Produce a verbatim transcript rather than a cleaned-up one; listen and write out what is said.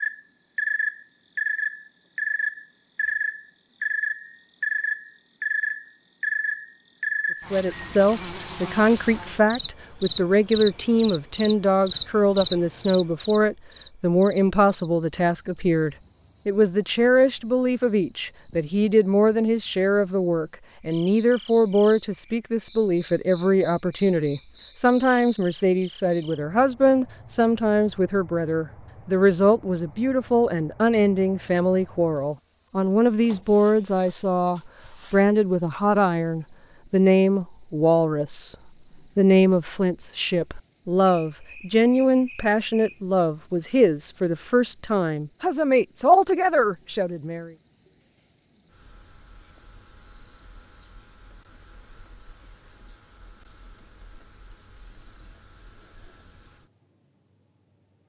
The sled itself, the concrete fact, with the regular team of ten dogs curled up in the snow before it, the more impossible the task appeared. It was the cherished belief of each that he did more than his share of the work, and neither forbore to speak this belief at every opportunity. Sometimes Mercedes sided with her husband, sometimes with her brother. The result was a beautiful and unending family quarrel. On one of these boards I saw, branded with a hot iron, the name Walrus, the name of Flint's ship. Love, genuine, passionate love, was his for the first time. "Huzza, mates, all together!" shouted Mary.